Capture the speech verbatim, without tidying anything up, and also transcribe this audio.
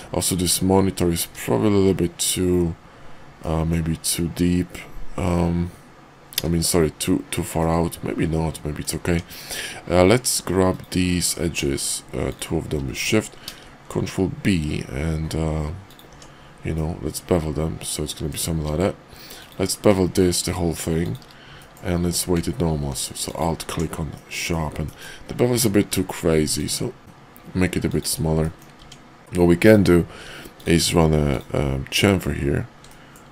Also, this monitor is probably a little bit too, uh, maybe too deep. Um, I mean, sorry, too too far out. Maybe not. Maybe it's okay. Uh, let's grab these edges, uh, two of them with Shift, Control B, and uh, you know, let's bevel them. So it's gonna be something like that. Let's bevel this, the whole thing, and let's weight it normal. So, so Alt click on sharpen. The bevel is a bit too crazy, so make it a bit smaller. What we can do is run a, a chamfer here,